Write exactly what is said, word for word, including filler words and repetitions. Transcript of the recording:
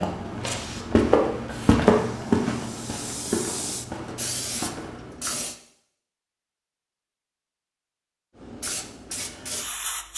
(no speech)